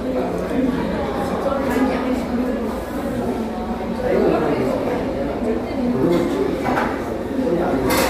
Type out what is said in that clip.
(no speech)